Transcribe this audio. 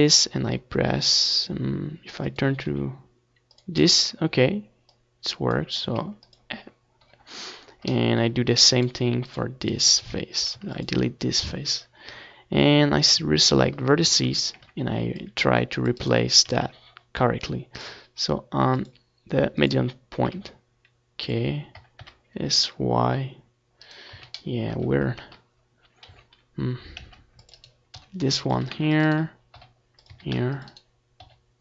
this and I press, if I turn to this, okay, it works. So, and I do the same thing for this face. I delete this face and I reselect vertices and I try to replace that correctly. So on the median point, okay, SY, yeah, weird. This one here,